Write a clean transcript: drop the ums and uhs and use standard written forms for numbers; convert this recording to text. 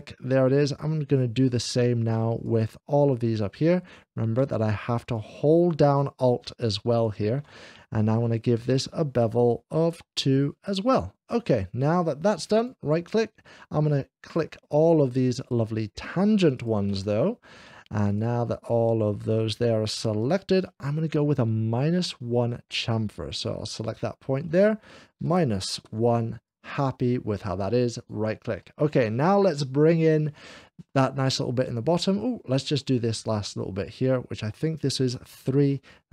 There it is. I'm going to do the same now with all of these up here. Remember that I have to hold down Alt as well here. And I want to give this a bevel of 2 as well. Okay, now that that's done, right click. I'm going to click all of these lovely tangent ones though. And now that all of those there are selected, I'm going to go with a -1 chamfer. So I'll select that point there, -1, happy with how that is, right click. Okay, now let's bring in that nice little bit in the bottom. Oh, let's just do this last little bit here, which I think this is 3.